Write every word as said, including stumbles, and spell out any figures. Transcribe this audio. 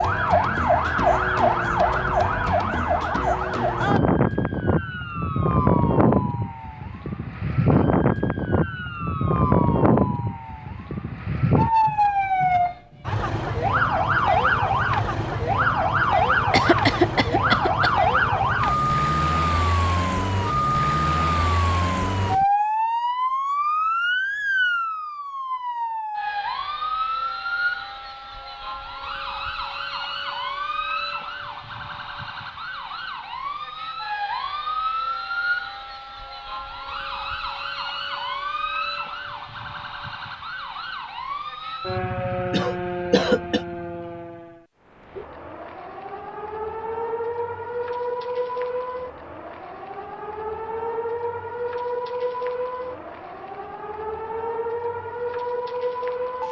(no speech)